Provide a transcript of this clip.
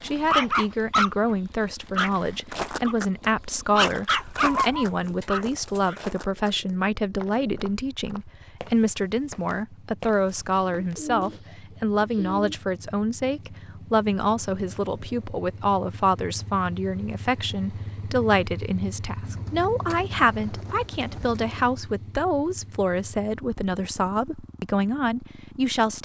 She had an eager and growing thirst for knowledge, and was an apt scholar, whom anyone with the least love for the profession might have delighted in teaching; and Mr. Dinsmore, a thorough scholar himself, and loving knowledge for its own sake, loving also his little pupil with all a father's fond yearning affection, delighted in his task. "No, I haven't. I can't build a house with those," Flora said, with another sob. Going on, "You shall